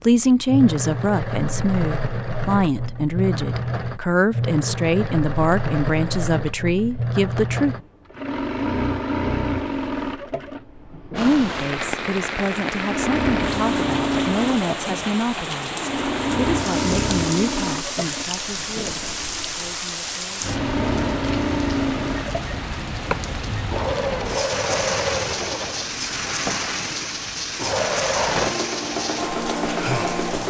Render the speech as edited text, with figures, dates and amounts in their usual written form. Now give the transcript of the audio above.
pleasing changes of rough and smooth, pliant and rigid, curved and straight in the bark and branches of a tree give the truth. In any case, it is pleasant to have something to talk about that no one else has monopolized. It is like making a new path in a pathless wood, raising the trails.